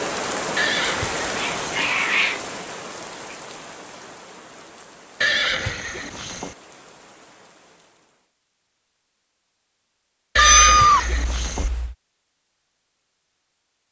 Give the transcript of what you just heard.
(no speech)